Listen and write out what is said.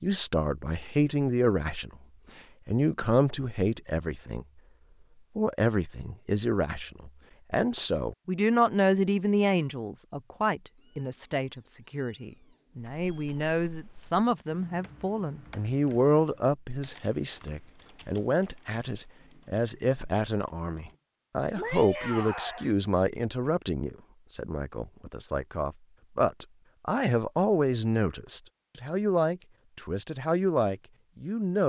You start by hating the irrational, and you come to hate everything, for everything is irrational, and so we do not know that even the angels are quite in a state of security. Nay, we know that some of them have fallen. And he whirled up his heavy stick, and went at it as if at an army. I hope you will excuse my interrupting you, said Michael, with a slight cough, but I have always noticed how you like, twist it how you like, you know